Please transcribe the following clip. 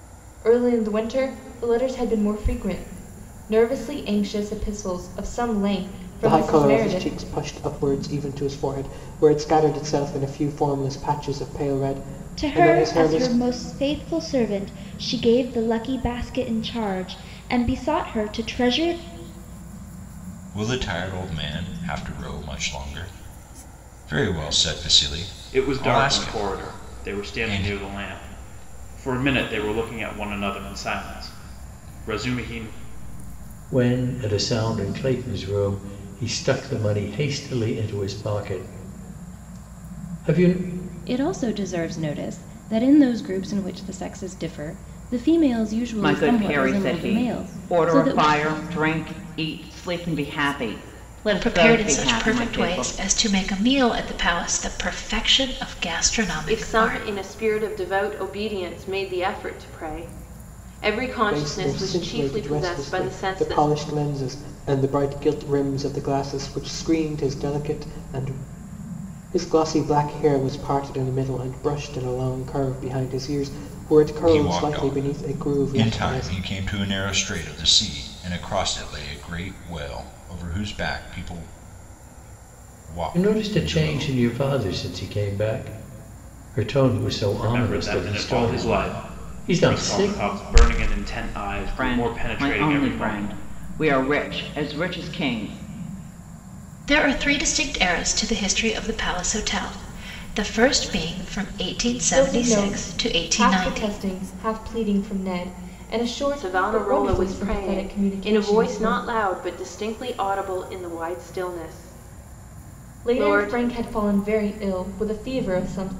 Early in the winter, the letters had been more frequent. Nervously anxious epistles of some length from Mrs. Meredith. The high colour of his cheeks pushed upwards even to his forehead, where it scattered itself in a few formless patches of pale red. To her, as her most faithful servant, she gave the lucky basket in charge, and besought her to treasure it. Will the tired old man have to row much longer? Very well, said Vasily. It was dark in the corridor. They were standing near the lamp. For a minute they were looking at one another in silence. Razumihin. When, at a sound in Clayton's room, he stuck the money hastily into his pocket. Have you... It also deserves notice that in those groups in which the sexes differ, the females usually My good Perry, said he, males, order so a fire, drink, eat, sleep, and be happy. Let us prepared in such perfect ways as to make a meal at the palace the perfection of gastronomic If some, art. In a spirit of devout obedience, made the effort to pray, every consciousness was chiefly possessed by the sense that the polished lenses and the bright gilt rims of the glasses which screened his delicate and... His glossy black hair was parted in the middle and brushed in a long curve behind his ears, where it curled slightly beneath a groove. In time he came to a narrow strait of the sea, and across it lay a great whale, over whose back people walked. You noticed a change in your father since he came back? Her tone was so ominous that he started all his life. He's not sick. Burning and intent eyes, friend, more penetrating my only every friend. We are rich as kings. There are 3 distinct eras to the history of the Palace Hotel, the first being from 1876 to 1890. Half protesting, half pleading from Ned, and a short Savonarola was praying, in a voice not loud but distinctly audible in the wide stillness. Later, Frank had fallen very ill, with a fever of some